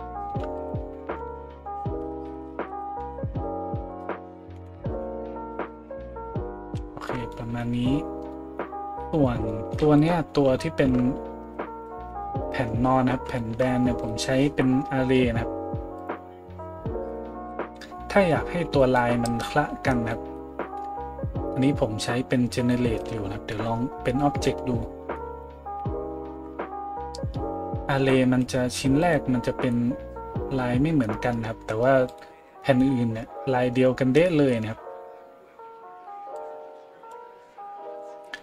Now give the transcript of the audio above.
โอเคประมาณนี้ส่วนตัวเนี้ยตัวที่เป็นแผ่นนอนนะครับแผ่นแบนเนี่ยผมใช้เป็นอาร์เรย์นะครับถ้าอยากให้ตัวลายมันคละกันนะครับอันนี้ผมใช้เป็น generate อยู่นะครับเดี๋ยวลองเป็น object ดู array มันจะชิ้นแรกมันจะเป็นลายไม่เหมือนกันนะครับแต่ว่าแผ่นอื่นเนี่ยลายเดียวกันเด้เลยนะครับ